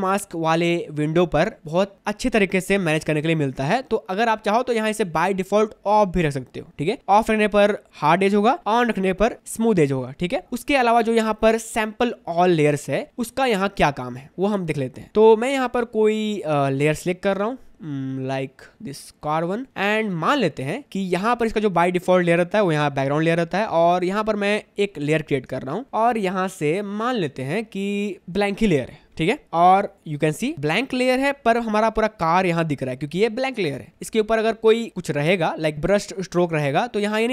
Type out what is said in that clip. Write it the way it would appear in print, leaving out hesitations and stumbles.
Mask वाले window पर बहुत अच्छे तरीके से मैनेज करने के लिए मिलता है। तो अगर आप चाहो तो यहाँ इसे बाय डिफॉल्ट ऑफ भी रख सकते हो, ठीक है। ऑफ रखने पर हार्ड एज होगा, ऑन रखने पर स्मूथ एज होगा, ठीक है। उसके अलावा जो यहाँ पर सैंपल ऑल लेयर्स है उसका यहाँ क्या काम है वो हम देख लेते हैं। तो मैं यहाँ पर कोई लेयर सिलेक्ट कर रहा हूँ लाइक दिस कार्बन एंड मान लेते हैं कि यहाँ पर इसका जो बाय डिफॉल्ट लेयर रहता है वो यहाँ बैकग्राउंड लेयर रहता है और यहाँ पर मैं एक लेयर क्रिएट कर रहा हूँ और यहाँ से मान लेते हैं कि ब्लैंक ही लेयर है, ठीक है। और you can see blank layer है पर हमारा पूरा कार यहाँ दिख रहा है क्योंकि ये ब्लैंक लेयर है। इसके ऊपर अगर कोई कुछ रहेगा लाइक ब्रश स्ट्रोक रहेगा तो यहाँ